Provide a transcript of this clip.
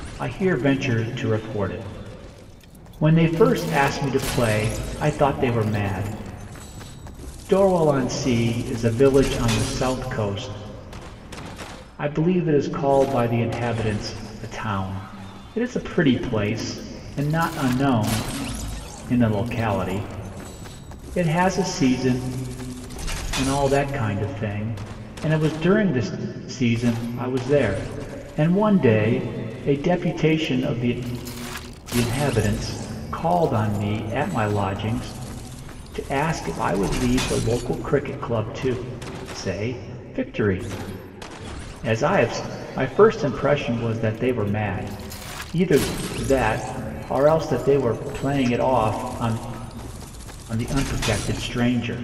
I here venture to report it. When they first asked me to play, I thought they were mad. Dorwell-on-Sea is a village on the south coast. I believe it is called by the inhabitants a town. It is a pretty place, and not unknown in the locality. It has a season, and all that kind of thing, and it was during this season I was there. And one day, a deputation of the inhabitants called on me at my lodgings to ask if I would lead the local cricket club to, say, victory. As my first impression was that they were mad. Either that, or else that they were playing it off on the unprotected stranger.